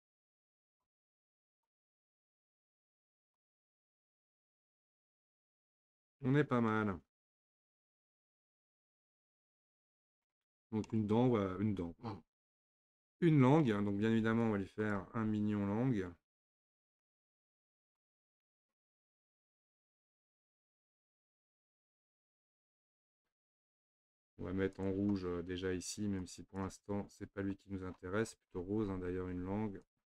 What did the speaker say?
On est pas mal. Donc une dent, voilà, une dent. Une langue, donc bien évidemment on va lui faire un mignon langue. On va mettre en rouge déjà ici, même si pour l'instant c'est pas lui qui nous intéresse, plutôt rose d'ailleurs une langue.